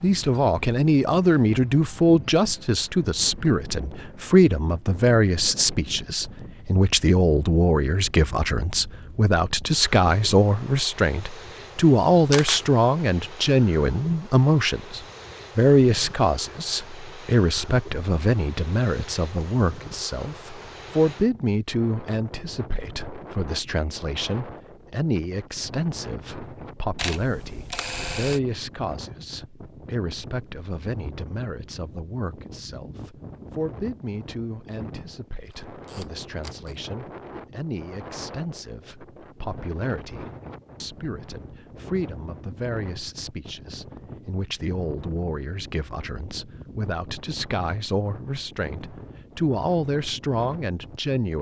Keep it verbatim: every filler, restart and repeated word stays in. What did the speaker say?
Least of all can any other meter do full justice to the spirit and freedom of the various speeches, in which the old warriors give utterance, without disguise or restraint, to all their strong and genuine emotions. Various causes, irrespective of any demerits of the work itself, forbid me to anticipate for this translation any extensive popularity. Various causes, irrespective of any demerits of the work itself, forbid me to anticipate for this translation any extensive popularity, spirit, and freedom of the various speeches, in which the old warriors give utterance, without disguise or restraint, to all their strong and genuine